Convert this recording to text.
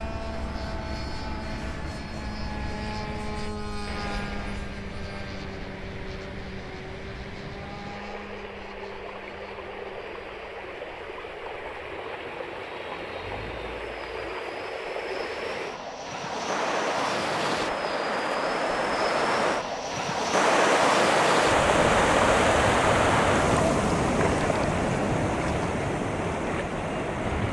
(no speech)